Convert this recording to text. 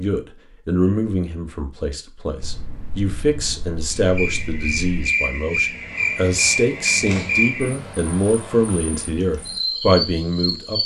good in removing him from place to place. You fix and establish the disease by motion, as stakes sink deeper and more firmly into the earth by being moved up